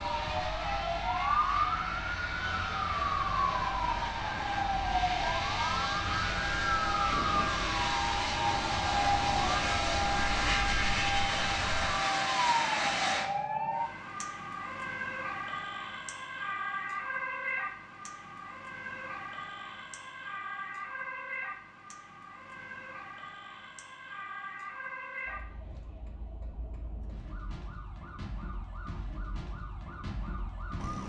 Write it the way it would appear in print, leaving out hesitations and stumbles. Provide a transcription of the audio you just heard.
(no speech)